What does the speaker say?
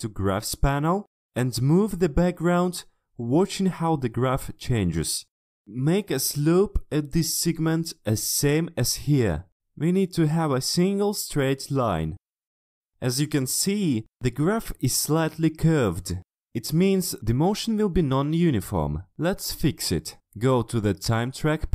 to Graphs panel and move the background, watching how the graph changes. Make a slope at this segment as same as here. We need to have a single straight line. As you can see, the graph is slightly curved. It means the motion will be non-uniform. Let's fix it. Go to the time track